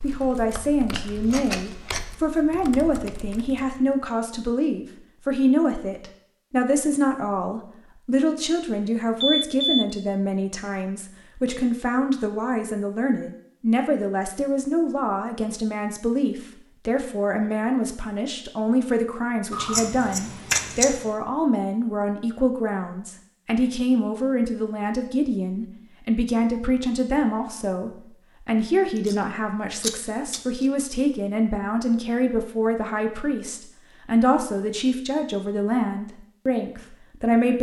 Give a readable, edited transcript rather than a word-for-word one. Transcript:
Behold, I say unto you, Nay. For if a man knoweth a thing, he hath no cause to believe, for he knoweth it. Now this is not all. Little children do have words given unto them many times, which confound the wise and the learned. Nevertheless, there was no law against a man's belief. Therefore a man was punished only for the crimes which he had done. Therefore all men were on equal grounds. And he came over into the land of Gideon, and began to preach unto them also. And here he did not have much success, for he was taken and bound and carried before the high priest, and also the chief judge over the land. That I may